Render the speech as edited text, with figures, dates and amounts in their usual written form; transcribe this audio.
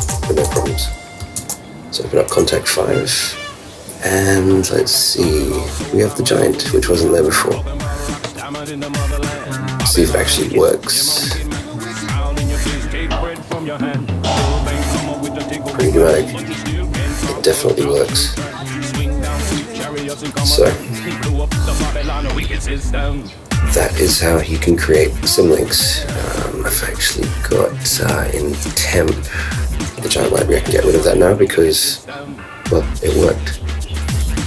but no problems. So open up contact 5, and let's see, we have the giant, which wasn't there before. Let's see if it actually works. Pretty dramatic. It definitely works. So that is how you can create symlinks. I've actually got in temp the giant library. I can get rid of that now because, well, it worked.